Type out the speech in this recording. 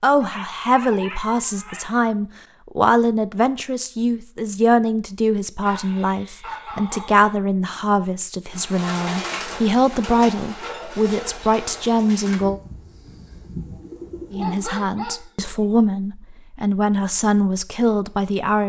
Oh, how heavily passes the time, while an adventurous youth is yearning to do his part in life, and to gather in the harvest of his renown. He held the bridle, with its bright gems and gold, in his hand, for woman, and when her son was killed by the arrow